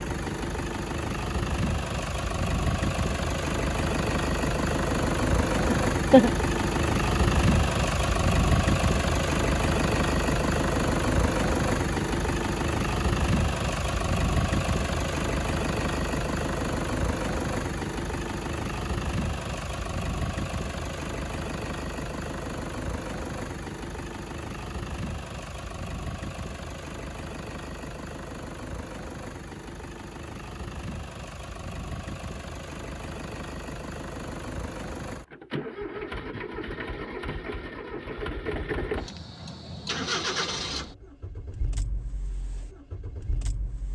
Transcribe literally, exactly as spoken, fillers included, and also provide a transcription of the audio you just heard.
(no speech)